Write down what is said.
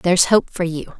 There's hope for you.